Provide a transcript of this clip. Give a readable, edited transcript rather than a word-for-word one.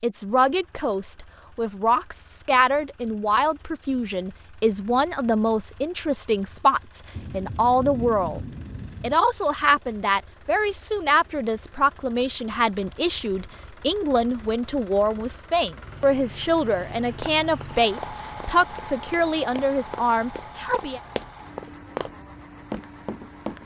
Its rugged coast, with rocks scattered in wild profusion, is one of the most interesting spots in all the world. It also happened that very soon after this proclamation had been issued, England went to war with Spain. For his shoulder and a can of bait tucked securely under his arm, happy